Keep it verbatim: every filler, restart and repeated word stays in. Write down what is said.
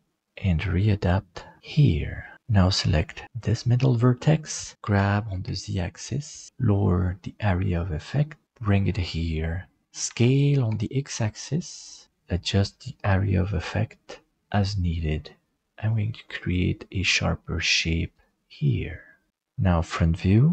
and readapt here. Now select this middle vertex, grab on the z-axis, lower the area of effect, bring it here, scale on the x-axis, adjust the area of effect as needed. I'm going to create a sharper shape here. Now front view,